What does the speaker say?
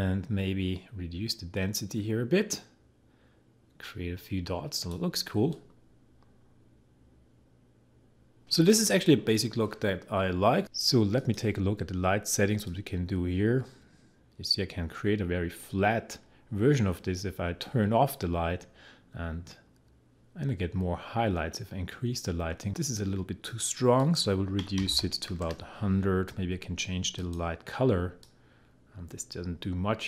And maybe reduce the density here a bit. Create a few dots, so it looks cool. So this is actually a basic look that I like. So let me take a look at the light settings, what we can do here. You see I can create a very flat version of this if I turn off the light, and I get more highlights if I increase the lighting. This is a little bit too strong, so I will reduce it to about 100. Maybe I can change the light color. This doesn't do much